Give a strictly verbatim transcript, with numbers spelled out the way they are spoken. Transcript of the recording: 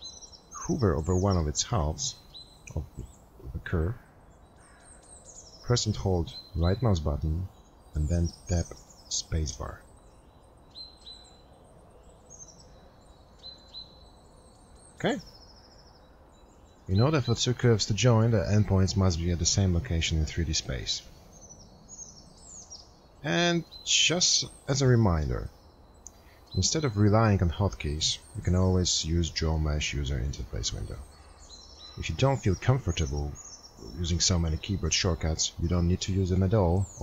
hover over one of its halves of the curve, press and hold right mouse button, and then tap spacebar. Okay. In order for two curves to join, the endpoints must be at the same location in three D space. And just as a reminder, instead of relying on hotkeys, you can always use GeoMesh user interface window. If you don't feel comfortable using so many keyboard shortcuts, you don't need to use them at all.